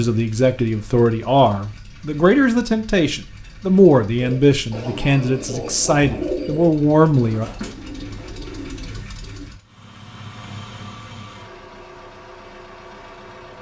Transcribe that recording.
of the executive authority are, the greater is the temptation, the more the ambition of the candidates is excited, the more warmly